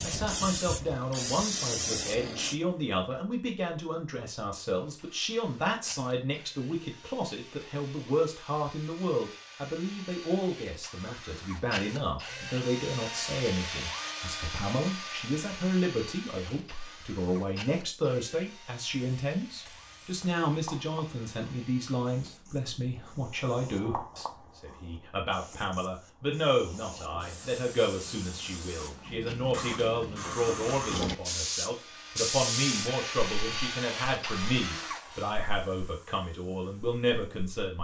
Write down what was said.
I sat myself down on one side of the bed and she on the other, and we began to undress ourselves, but she on that side next the wicked closet that held the worst heart in the world. I believe they all guessed the matter to be bad enough, though they dare not say anything. As for Pamela, she is at her liberty, I hope, to go away next Thursday, as she intends. Just now Mr. Jonathan sent me these lines. Bless me, what shall I do? Said he, about Pamela. But no, not I. Let her go as soon as she will. She is a naughty girl and has brought all this upon herself, put upon me more trouble than she can have had from me. But I have overcome it all, and will never concern myself